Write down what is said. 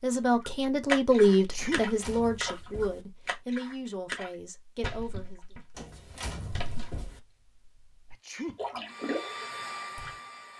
Isabel candidly believed that his lordship would, in the usual phrase, get over his...